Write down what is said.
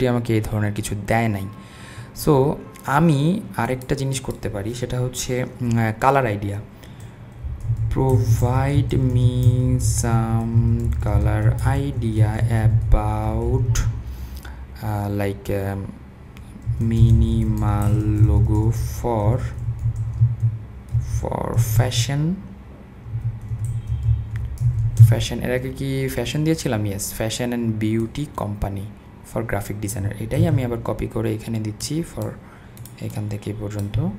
আমাকে এই ধরনের কিছু দেয় নাই। সো আমি আরেকটা জিনিস করতে পারি, সেটা হচ্ছে colour idea. Provide me some colour idea about like minimal logo for fashion এর আগে কি ফ্যাশন দিয়েছিলাম? Yes, fashion and beauty company for graphic designer. এটাই আমি আবার কপি করে এখানে দিচ্ছি ফর এখান থেকে পর্যন্ত।